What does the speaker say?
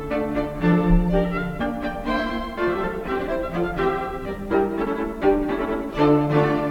(no speech)